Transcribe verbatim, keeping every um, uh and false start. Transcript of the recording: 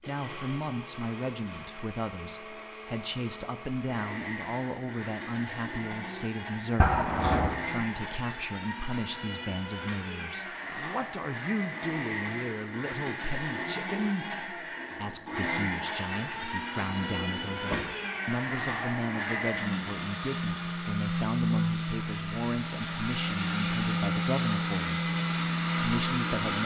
Now for months my regiment, with others, had chased up and down and all over that unhappy old state of Missouri, trying to capture and punish these bands of murderers. "What are you doing here, little petty chicken?" asked the huge giant as he frowned down at Jose. Numbers of the men of the regiment were indignant when they found among his papers warrants and commissions intended by the governor for him, commissions that had